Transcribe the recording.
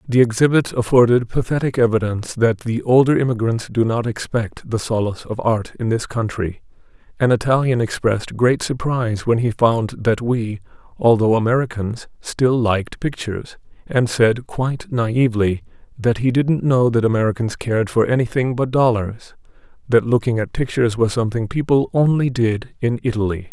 The exhibit afforded pathetic evidence that the older immigrants do not expect the solace of art in this country. An Italian expressed great surprise when he found that we, although Americans, still liked pictures, and said quite naively that he didn't know that Americans cared for anything but dollars, that looking at pictures was something people only did in Italy.